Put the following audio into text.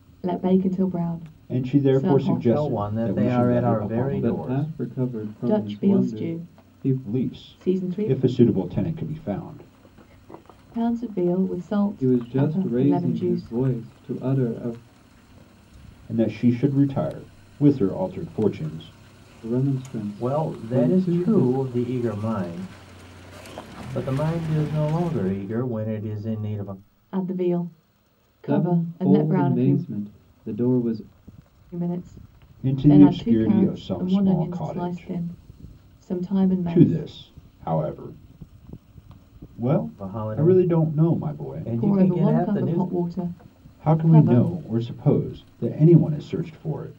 Let bacon till brown. And she therefore suggested tell one that they are at our very doors. Dutch veal stew. Lease, Season 3. If a suitable tenant could be found. Pounds of veal with salt, he was just raising his voice to utter and that she should retire with her altered fortunes. Well, that is true of the eager mind, but the mind is no longer eager when it is in need of a... Add the veal. Cover and let brown amazement. The door was... few minutes. Into then the obscurity of some small cottage. Some time and mace. To this, however... Well, I really don't know, my boy. And pour over 1 cup of hot water. How can we know or suppose that anyone has searched for it?